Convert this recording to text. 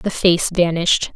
The face vanished.